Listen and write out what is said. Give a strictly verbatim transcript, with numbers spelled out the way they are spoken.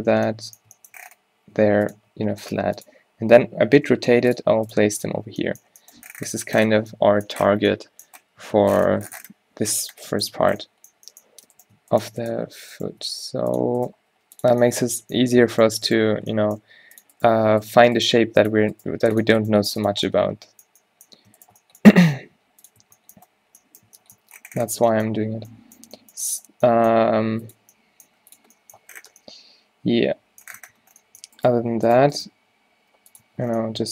that they're, you know, flat. And then a bit rotated, I'll place them over here. This is kind of our target for this first part of the foot. So that makes it easier for us to, you know, uh, find a shape that we that we don't know so much about. That's why I'm doing it. Um, yeah. Other than that, you know, just